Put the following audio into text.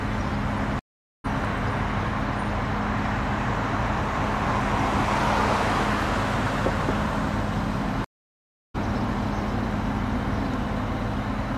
(no speech)